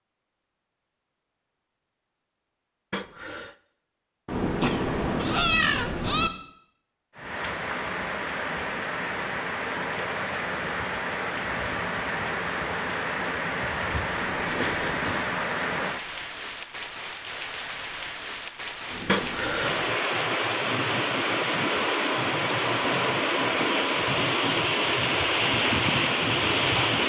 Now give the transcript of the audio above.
(no speech)